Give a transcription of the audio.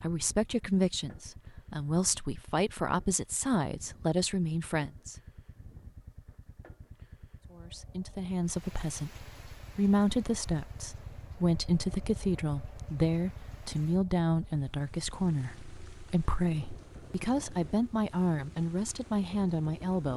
I respect your convictions, and whilst we fight for opposite sides, let us remain friends. Horse into the hands of a peasant, remounted the steps, went into the cathedral, there to kneel down in the darkest corner and pray. Because I bent my arm and rested my hand on my elbow,